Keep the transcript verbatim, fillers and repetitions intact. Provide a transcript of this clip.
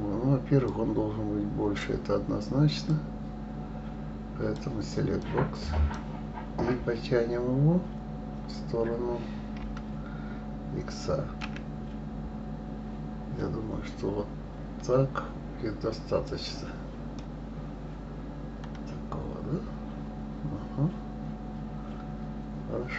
Ну, во-первых, он должен быть больше, это однозначно. Поэтому Select Box. И потянем его в сторону X. Я думаю, что вот так будет достаточно. Такого, да? Ага. Хорошо.